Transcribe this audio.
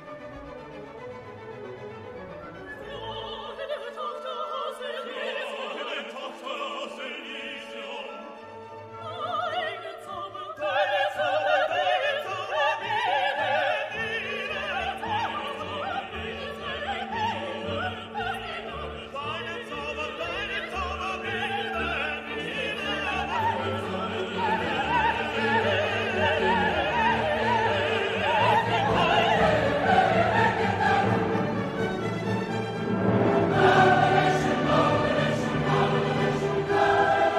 (no speech)